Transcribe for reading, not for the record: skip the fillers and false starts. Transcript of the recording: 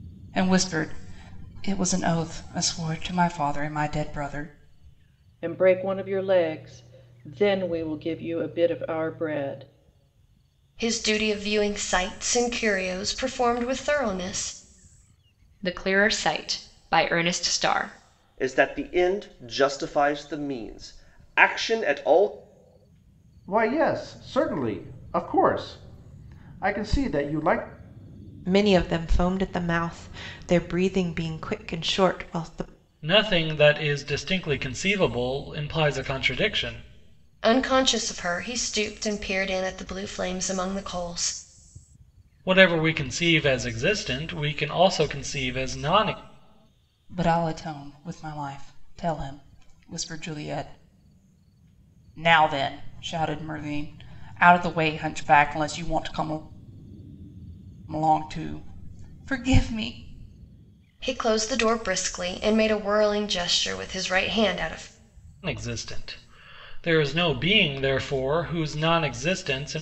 and whispered, "It was an oath I swore to my father and my dead brother." "And break one of your legs, then we will give you a bit of our bread." His duty of viewing sights and curios performed with thoroughness. The Clearer Sight, by Ernest Starr, is that the end justifies the means. Action at all... Why, yes, certainly, of course. I can see that you like... Many of them foamed at the mouth, their breathing being quick and short, whilst the... Nothing that is distinctly conceivable implies a contradiction. Unconscious of her, he stooped and peered in at the blue flames among the coals. Whatever we conceive as existent, we can also conceive as non-existent. "But I'll atone with my life. Tell him," whispered Juliet. "Now then," shouted Merlin, "out of the way, hunchback, unless you want to come along too." "Forgive me." He closed the door briskly and made a whirling gesture with his right hand out of existent. There is no being, therefore, whose non-existence